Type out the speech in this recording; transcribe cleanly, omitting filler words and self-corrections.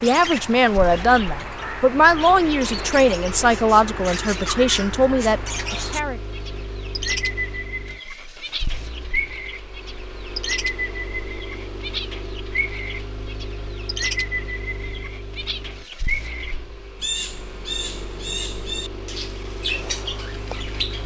The average man would have done that, but my long years of training in psychological interpretation told me that a character...